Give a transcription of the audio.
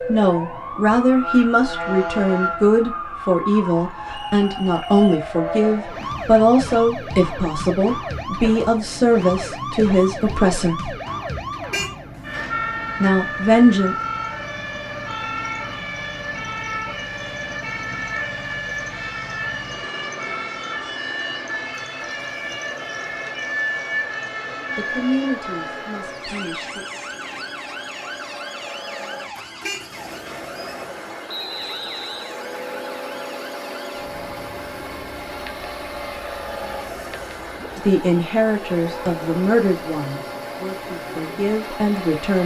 No, rather he must return good for evil, and not only forgive, but also, if possible, be of service to his oppressor. Now, vengeance. The communities must punish this. The inheritors of the murdered one were to forgive and return